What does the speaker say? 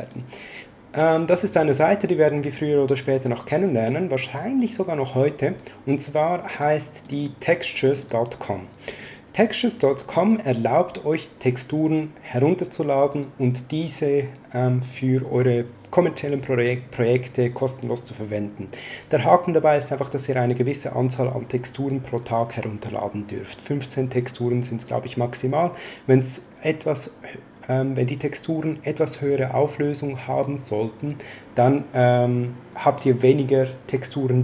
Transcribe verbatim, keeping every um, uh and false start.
Ähm, das ist eine Seite, die werden wir früher oder später noch kennenlernen, wahrscheinlich sogar noch heute. Und zwar heißt die Textures Punkt com. Textures Punkt com erlaubt euch, Texturen herunterzuladen und diese ähm, für eure kommerziellen Projek Projekte kostenlos zu verwenden. Der Haken dabei ist einfach, dass ihr eine gewisse Anzahl an Texturen pro Tag herunterladen dürft. fünfzehn Texturen sind es, glaube ich, maximal. Wenn's etwas, ähm, wenn die Texturen etwas höhere Auflösung haben sollten, dann ähm, habt ihr weniger Texturen